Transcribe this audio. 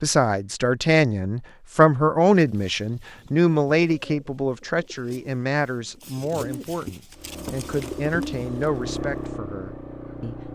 Besides, D'Artagnan, from her own admission, knew Milady capable of treachery in matters more important, and could entertain no respect for her.